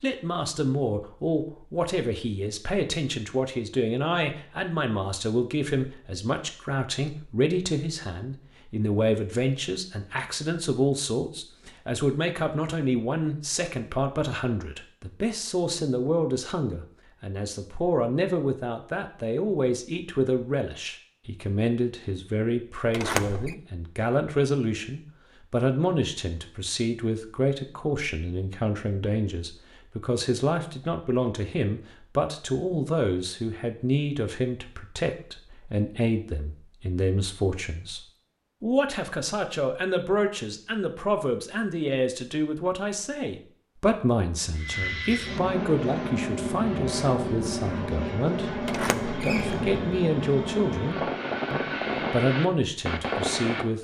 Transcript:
Let Master More, or whatever he is, pay attention to what he is doing, and I and my master will give him as much grouting ready to his hand, in the way of adventures and accidents of all sorts, as would make up not only 1/2 part, but 100. The best sauce in the world is hunger, and as the poor are never without that, they always eat with a relish. He commended his very praiseworthy and gallant resolution, but admonished him to proceed with greater caution in encountering dangers, because his life did not belong to him, but to all those who had need of him to protect and aid them in their misfortunes. What have Casacho and the brooches and the proverbs and the airs to do with what I say? But mind, Sancho, if by good luck you should find yourself with some government, don't forget me and your children. But admonished him to proceed with